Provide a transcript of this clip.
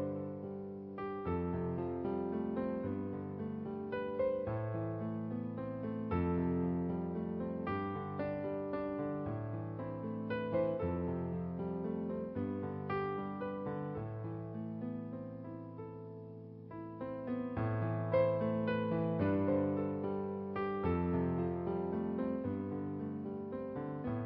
(no speech)